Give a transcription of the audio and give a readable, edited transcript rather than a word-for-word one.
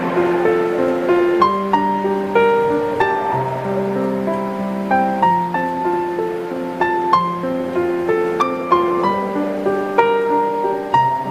(no speech)